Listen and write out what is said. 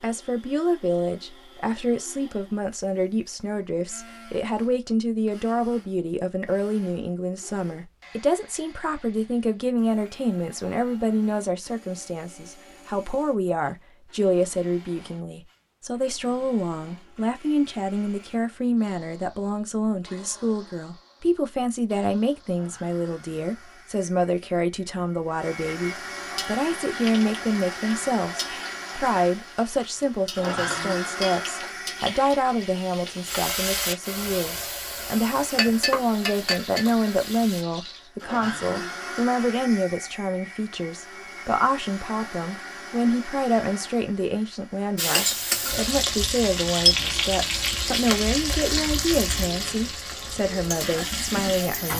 As for Beulah Village, after its sleep of months under deep snowdrifts, it had waked into the adorable beauty of an early New England summer. It doesn't seem proper to think of giving entertainments when everybody knows our circumstances, how poor we are, Julia said rebukingly. So they strolled along, laughing and chatting in the carefree manner that belongs alone to the schoolgirl. People fancy that I make things, my little dear, says Mother Carey to Tom the water baby, but I sit here and make themselves. Pride, of such simple things as stone steps, had died out of the Hamilton stock in the course of years, and the house had been so long vacant that no one but Lemuel, the consul, remembered any of its charming features. But Ossian Popham, when he pried up and straightened the ancient landmarks, had much to say of the wonderful steps. "Don't know where you get your ideas, Nancy," said her mother, smiling at her